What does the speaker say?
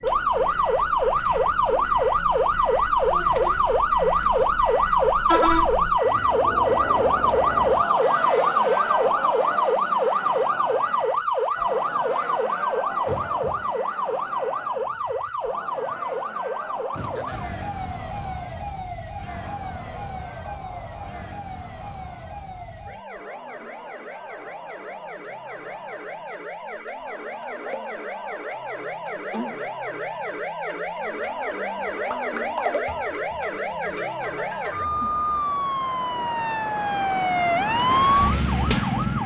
(no speech)